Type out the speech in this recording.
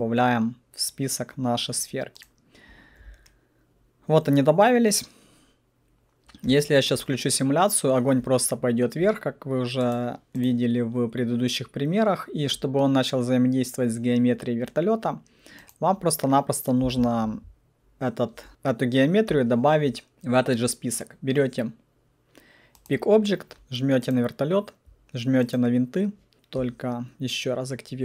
Добавляем в список наши сферки. Вот они добавились. Если я сейчас включу симуляцию, огонь просто пойдет вверх, как вы уже видели в предыдущих примерах. И чтобы он начал взаимодействовать с геометрией вертолета, вам просто-напросто нужно эту геометрию добавить в этот же список. Берете Pick Object, жмете на вертолет, жмете на винты. Только еще раз активируем